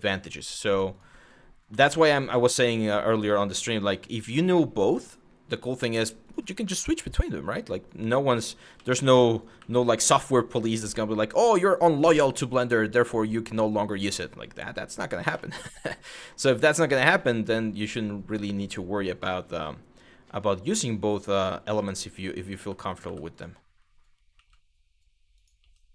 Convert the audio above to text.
advantages. So that's why I was saying earlier on the stream, like if you know both, the cool thing is you can just switch between them, right? Like there's no like software police that's gonna be like, oh, you're unloyal to Blender, therefore you can no longer use it. Like that's not gonna happen. So if that's not gonna happen, then you shouldn't really need to worry about using both elements if you feel comfortable with them.